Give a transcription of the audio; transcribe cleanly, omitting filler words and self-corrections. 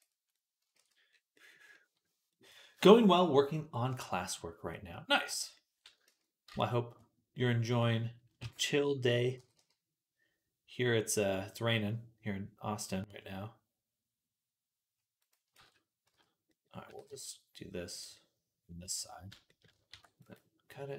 Going well, working on classwork right now. Nice. Well, I hope you're enjoying a chill day. Here it's raining here in Austin right now. All right, we'll just do this on this side. Cut it.